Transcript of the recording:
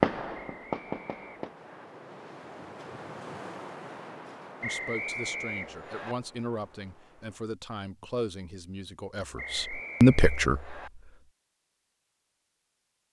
and spoke to the stranger, at once interrupting and for the time closing his musical efforts. In the picture,